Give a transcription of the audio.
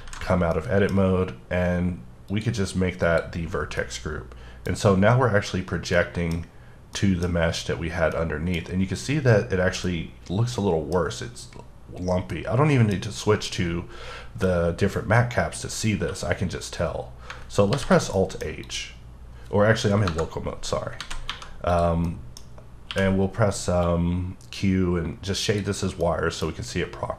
come out of edit mode, and we could just make that the vertex group. And so now we're actually projecting to the mesh that we had underneath, and you can see that it actually looks a little worse. It's lumpy. I don't even need to switch to the different matte caps to see this. I can just tell. So let's press Alt H, or actually I'm in local mode, sorry. And we'll press Q and just shade this as wires so we can see it properly.